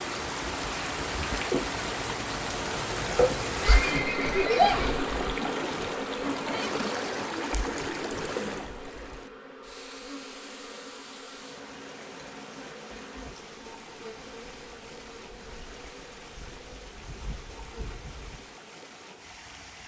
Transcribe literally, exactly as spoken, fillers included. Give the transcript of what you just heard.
(no speech)